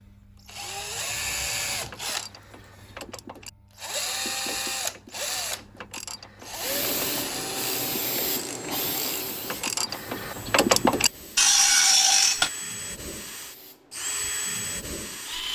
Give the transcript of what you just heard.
(no speech)